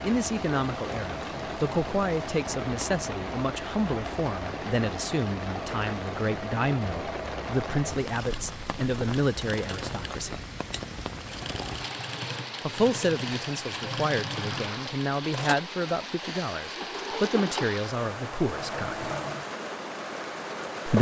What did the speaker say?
In this economical era, the Kwakwai takes of necessity a much humbler form than it assumed in the time of the great daimyo, the princely abbots, and of the military aristocracy. A full set of the utensils required for the game can now be had for about $50, but the materials are of the poorest kind.